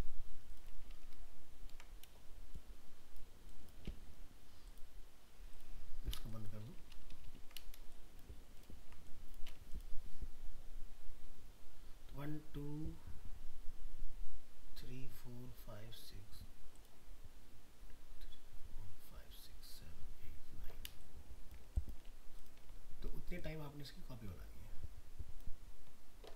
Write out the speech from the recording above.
इसको बंद कर दो। तो 1 2 3 4 5 6 7 8 9 तो उतने टाइम आपने इसकी कॉपी बनानी है।